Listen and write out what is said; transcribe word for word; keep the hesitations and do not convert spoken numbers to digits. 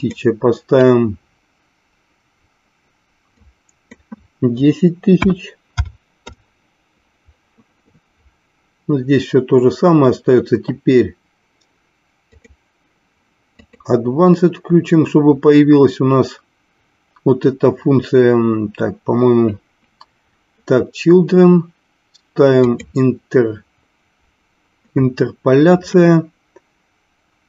тысяча поставим десять тысяч. Здесь все то же самое остается. Теперь Advanced включим, чтобы появилась у нас вот эта функция. Так, по-моему, так, Children. Ставим интер, интерполяция.